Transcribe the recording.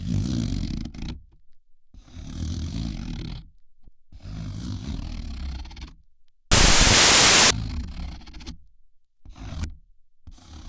(no speech)